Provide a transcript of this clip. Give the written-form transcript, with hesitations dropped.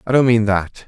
I don't mean that.